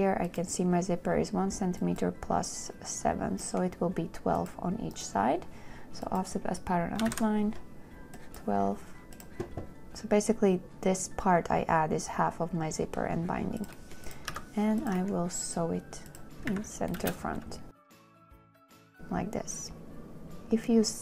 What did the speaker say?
Here I can see my zipper is 1 centimeter plus 7, so it will be 12 on each side. So offset as pattern outline, 12. So basically this part I add is half of my zipper and binding. And I will sew it in center front, like this. If you